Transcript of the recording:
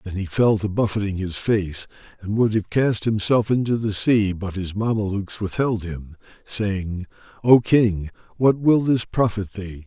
Then he fell to buffeting his face, and would have cast himself into the sea, but his Mamelukes withheld him, saying, O king, what will this profit thee?